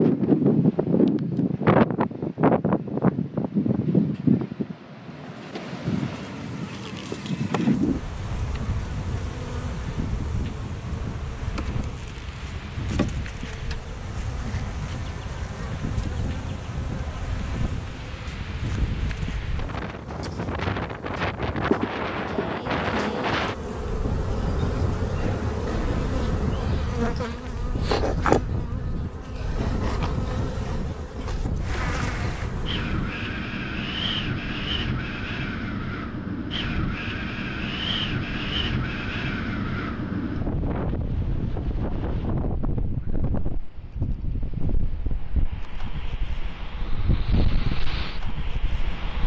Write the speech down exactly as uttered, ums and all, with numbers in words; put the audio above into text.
(no speech)